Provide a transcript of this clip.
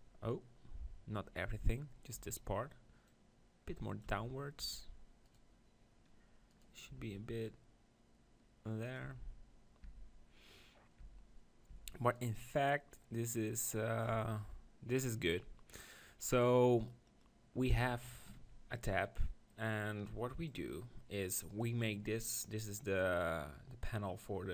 Oh, not everything, just this part. A bit more downwards. Should be a bit there. But in fact, this is good. So we have a tab, and what we do is we make this is the panel for